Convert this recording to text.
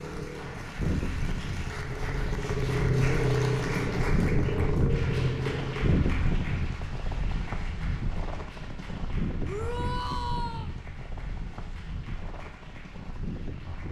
(no speech)